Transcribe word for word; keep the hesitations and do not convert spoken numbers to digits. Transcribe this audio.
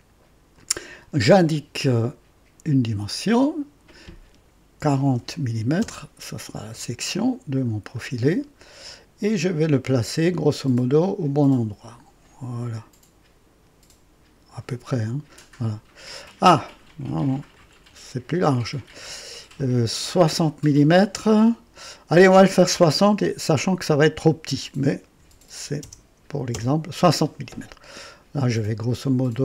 J'indique une dimension, quarante millimètres, ça sera la section de mon profilé, et je vais le placer grosso modo au bon endroit. Voilà. À peu près. Hein. Voilà. Ah, non, non, c'est plus large. Euh, soixante millimètres. Allez, on va le faire soixante, et, sachant que ça va être trop petit, mais c'est pour l'exemple soixante millimètres. Là, je vais grosso modo